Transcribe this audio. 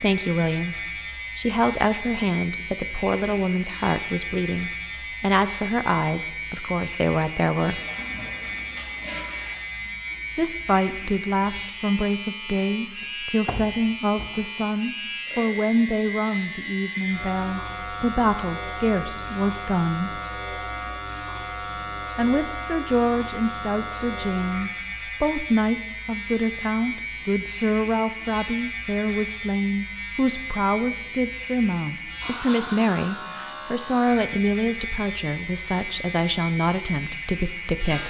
"Thank you, William." She held out her hand, but the poor little woman's heart was bleeding, and as for her eyes, of course they were at their work. This fight did last from break of day till setting of the sun, for when they rung the evening bell, the battle scarce was done. And with Sir George and stout Sir James, both knights of good account, good Sir Ralph Frabby there was slain, whose prowess did surmount. As for Miss Mary, her sorrow at Emilia's departure was such as I shall not attempt to depict.